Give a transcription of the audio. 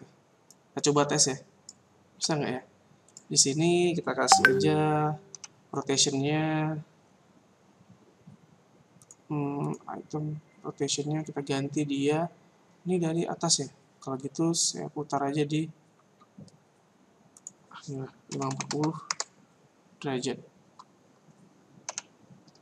Kita coba tes ya. Bisa nggak ya? Di sini kita kasih aja rotationnya, item rotationnya kita ganti dia ini dari atas ya. Kalau gitu saya putar aja di 50 derajat.